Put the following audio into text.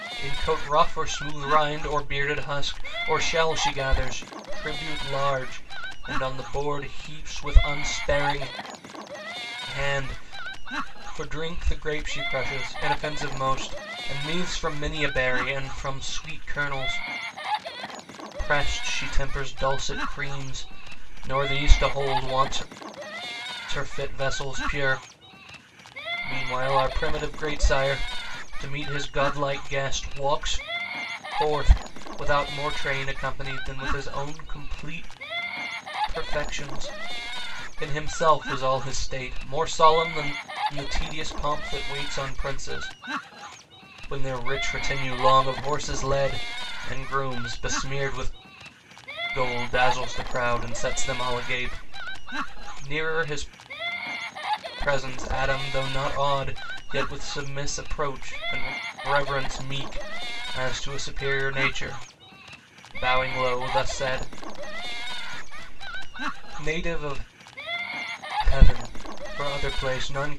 In coat rough or smooth rind, or bearded husk, or shell she gathers, tribute large, and on the board heaps with unsparing hand. For drink the grape she crushes, inoffensive most, and leaves from many a berry, and from sweet kernels. Pressed she tempers dulcet creams, nor these to hold wants her fit vessels pure. Meanwhile our primitive great sire, to meet his godlike guest, walks forth without more train accompanied than with his own complete perfections. In himself was all his state, more solemn than the tedious pomp that waits on princes, when their rich retinue long of horses led, and grooms besmeared with gold dazzles the crowd and sets them all agape. Nearer his presence Adam, though not awed, yet with submiss approach and reverence meek as to a superior nature, bowing low, thus said: Native of heaven, for other place none